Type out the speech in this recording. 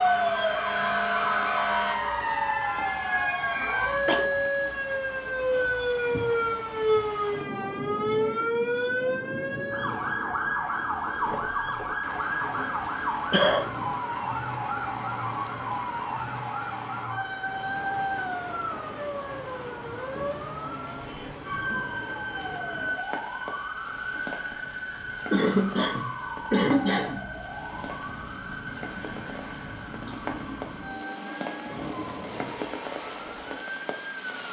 (no speech)